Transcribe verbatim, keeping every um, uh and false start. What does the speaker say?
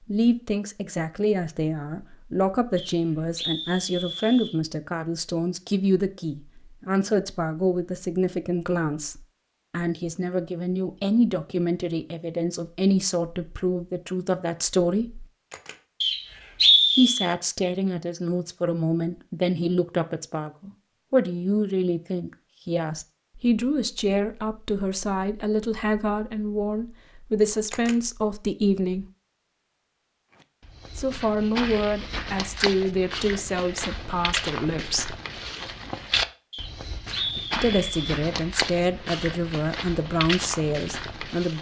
Leave things exactly as they are, lock up the chambers, and as you're a friend of Mister Cardlestone's, give you the key, answered Spargo with a significant glance. And he's never given you any documentary evidence of any sort to prove the truth of that story? He sat staring at his notes for a moment, then he looked up at Spargo. What do you really think? He asked. He drew his chair up to her side, a little haggard and worn with the suspense of the evening. So far no word as to their two selves had passed their lips. He lit a cigarette and stared at the river and the brown sails and the